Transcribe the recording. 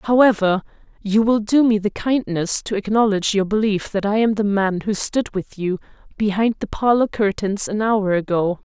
However, you will do me the kindness to acknowledge your belief that I am the man who stood with you behind the parlor curtains an hour ago.